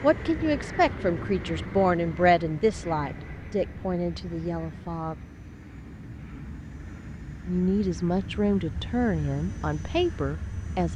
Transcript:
What can you expect from creatures born and bred in this light? Dick pointed to the yellow fog. You need as much room to turn in on paper